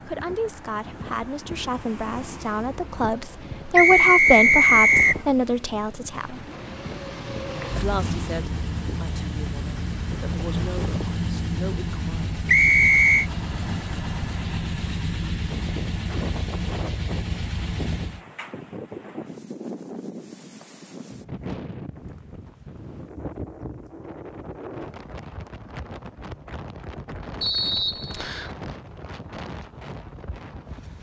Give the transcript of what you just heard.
Could Undy Scott have had Mr. Chaffanbrass down at the clubs there would have been, perhaps, another tale to tell. At last he said, "I tell you, woman, that there was no inquest, no inquiry."